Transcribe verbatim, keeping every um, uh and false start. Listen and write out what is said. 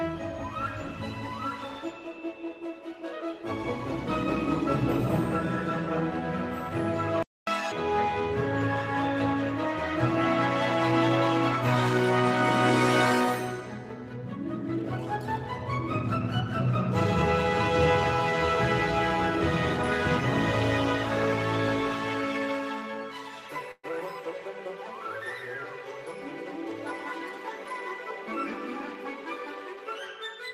(no speech)